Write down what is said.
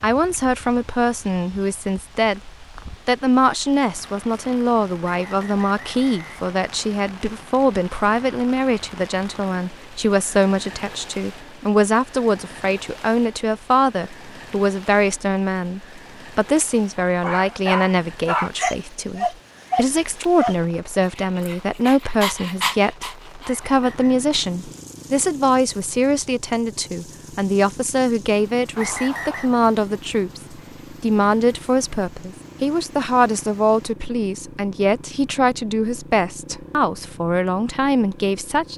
I once heard from a person who is since dead that the Marchioness was not in law the wife of the Marquis, for that she had before been privately married to the gentleman she was so much attached to, and was afterwards afraid to own it to her father, who was a very stern man. But this seems very unlikely, and I never gave much faith to it. It is extraordinary, observed Emily, that no person has yet discovered the musician. This advice was seriously attended to, and the officer who gave it received the command of the troops demanded for his purpose. He was the hardest of all to please, and yet he tried to do his best for a long time, and gave such